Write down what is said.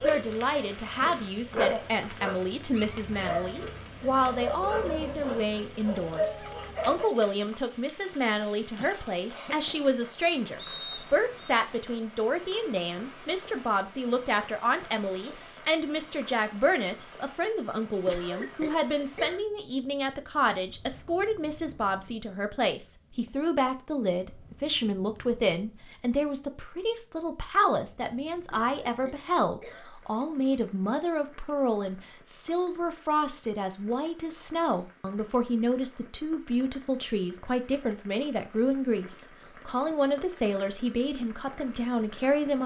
"We are delighted to have you," said Aunt Emily to Mrs. Manily, while they all made their way indoors. Uncle William took Mrs. Manily to her place, as she was a stranger. Bert sat between Dorothy and Nan, Mr. Bobbsey looked after Aunt Emily, and Mr. Jack Burnet, a friend of Uncle William, who had been spending the evening at the cottage, escorted Mrs. Bobbsey to her place. He threw back the lid, the fisherman looked within, and there was the prettiest little palace that man's eye ever beheld, all made of mother of pearl and silver frosted as white as snow. Long before he noticed the two beautiful trees, quite different from any that grew in Greece. Calling one of the sailors, he bade him cut them down and carry them